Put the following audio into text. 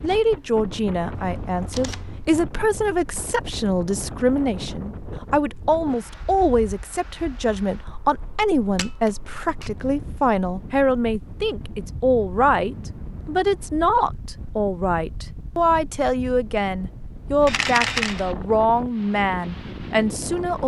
"Lady Georgina," I answered, "is a person of exceptional discrimination. I would almost always accept her judgment on anyone as practically final. Harold may think it's all right, but it's not all right. So I tell you again, you're backing the wrong man, and sooner or